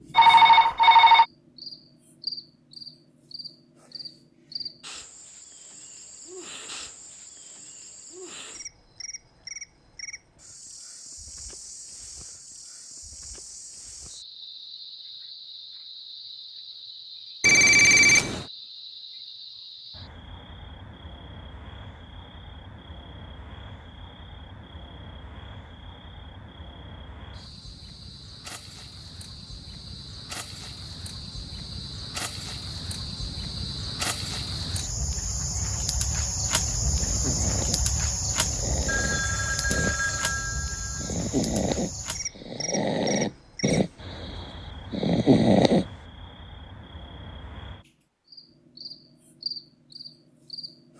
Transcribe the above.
(no speech)